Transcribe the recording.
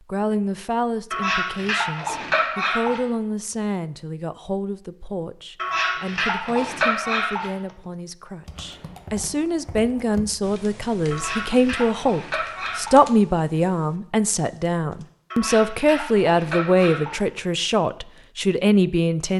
Growling the foulest imprecations, he crawled along the sand till he got hold of the porch and could hoist himself again upon his crutch. As soon as Ben Gunn saw the colours, he came to a halt, stopped me by the arm, and sat down, himself carefully out of the way of a treacherous shot, should any be intended.